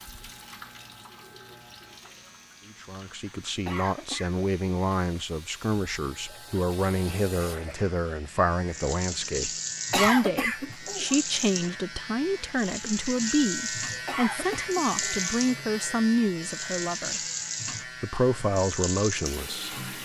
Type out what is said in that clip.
Trunks, you could see knots and waving lines of skirmishers who are running hither and thither and firing at the landscape. One day, she changed a tiny turnip into a bee and sent him off to bring her some news of her lover. The profiles were motionless,